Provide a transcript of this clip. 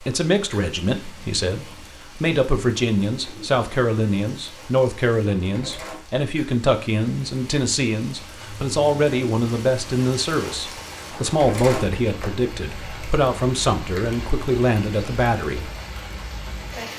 "It's a mixed regiment," he said, "made up of Virginians, South Carolinians, North Carolinians, and a few Kentuckians and Tennesseans, but it's already one of the best in the service." The small boat that he had predicted put out from Sumter and quickly landed at the battery.